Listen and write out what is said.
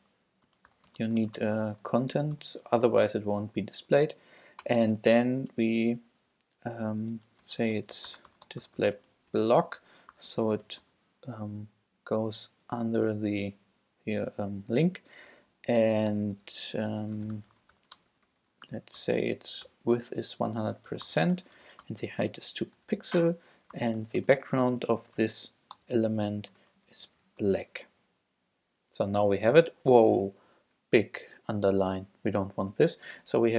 You need content, otherwise it won't be displayed. And then we say it's display block, so it goes under the link, and let's say its width is 100% and the height is 2 pixels, and the background of this element is black. So now we have it. Whoa, big underline. We don't want this. So we have